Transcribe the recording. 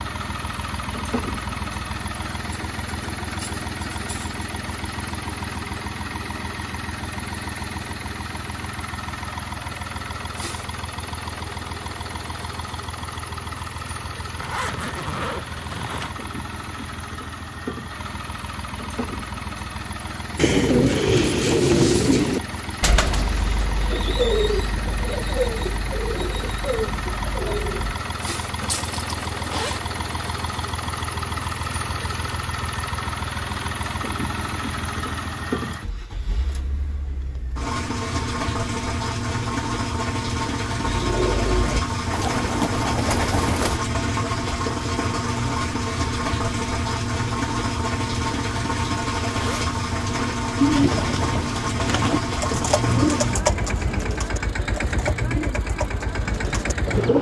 (no speech)